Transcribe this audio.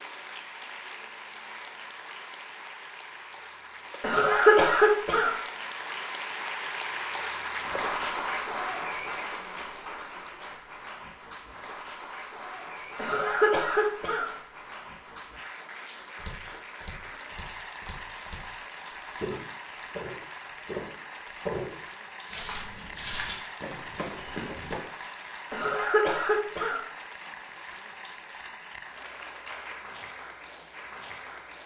(no speech)